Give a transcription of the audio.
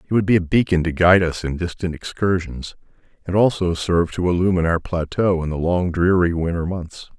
It would be a beacon to guide us in distant excursions, and also serve to illumine our plateau in the long, dreary winter months.